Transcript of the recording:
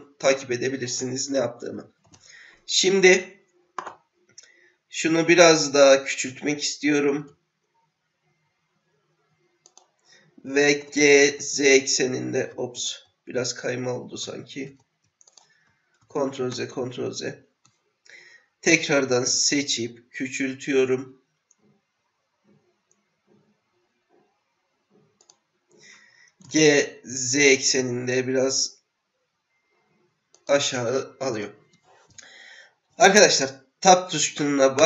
takip edebilirsiniz ne yaptığımı. Şimdi şunu biraz daha küçültmek istiyorum. Ve GZ ekseninde biraz kayma oldu sanki. Ctrl Z, Ctrl Z. Tekrardan seçip küçültüyorum. GZ ekseninde biraz aşağı alıyor. Arkadaşlar tab tuşuna